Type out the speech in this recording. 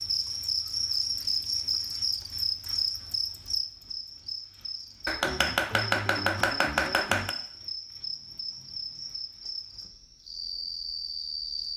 (no speech)